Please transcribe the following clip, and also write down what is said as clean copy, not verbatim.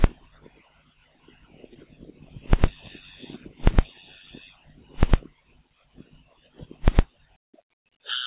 (no speech)